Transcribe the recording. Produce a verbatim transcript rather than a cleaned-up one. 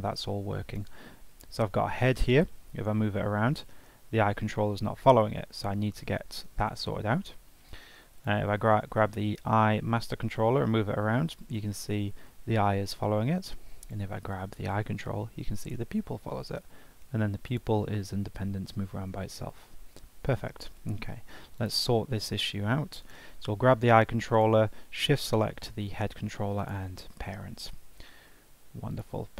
that's all working. So I've got a head here. If I move it around, the eye controller is not following it, so I need to get that sorted out. Uh, if I gra grab the eye master controller and move it around, you can see the eye is following it, and if I grab the eye control, you can see the pupil follows it, and then the pupil is independent to move around by itself. Perfect. Okay, let's sort this issue out. So we'll grab the eye controller, shift select the head controller and parent. Wonderful.